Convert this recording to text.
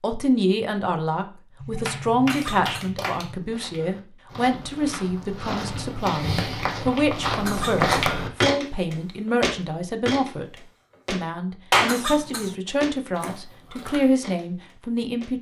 Ottigny and Arlac, with a strong detachment of arquebusiers, went to receive the promised supplies, for which from the first full payment in merchandise had been offered, and requested his return to France to clear his name from the imputation